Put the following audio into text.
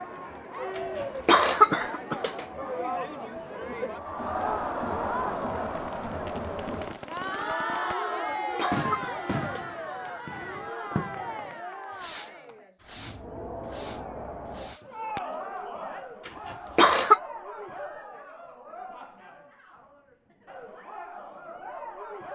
(no speech)